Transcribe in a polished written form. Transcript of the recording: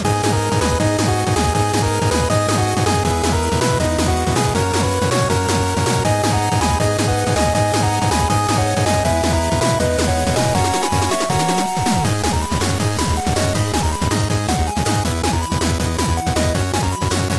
(no speech)